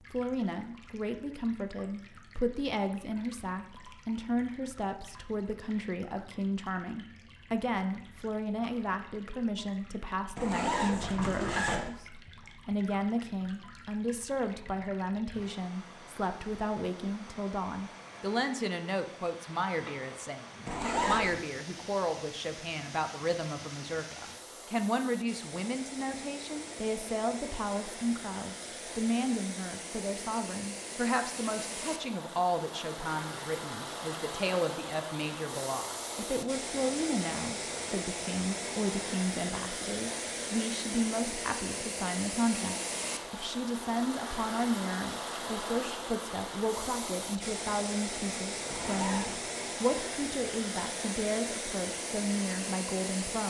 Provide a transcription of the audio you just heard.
Florina, greatly comforted, put the eggs in her sack and turned her steps toward the country of King Charming. Again, Florina exacted permission to pass the night in the Chamber of Echoes, and again the king, undisturbed by her lamentation, slept without waking till dawn. Gallant in a note quotes Meyerbeer as saying, Meyerbeer, who quarreled with Chopin about the rhythm of a mazurka, "Can one reduce women to notation?" They assailed the palace in crowds, demanding her for their sovereign. Perhaps the most touching of all that Chopin has written is the tale of the F major Ballade. If it were Florina now, said the king or the king's ambassadors, we should be most happy to sign the contract. If she descends upon our mirror, her first footstep will crack it into 1,000 pieces, saying, "What creature is that who dares approach so near my golden throne?"